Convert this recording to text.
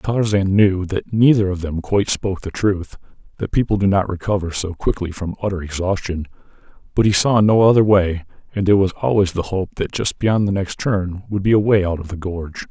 Tarzan knew that neither of them quite spoke the truth, that people do not recover so quickly from utter exhaustion, but he saw no other way, and there was always the hope that just beyond the next turn would be a way out of the gorge.